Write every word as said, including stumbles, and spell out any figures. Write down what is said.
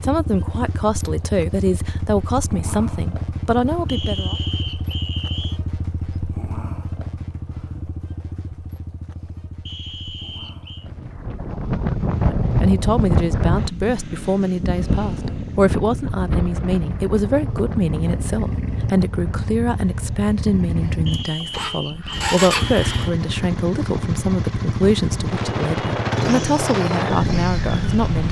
Some of them quite costly too, that is, they will cost me something, but I know I'll be better off. And he told me that it is bound to burst before many days passed. Or if it wasn't Aunt Emmy's meaning, it was a very good meaning in itself, and it grew clearer and expanded in meaning during the days that followed, although at first Clorinda shrank a little from some of the conclusions to which it led her. And the tussle we had half an hour ago has not meant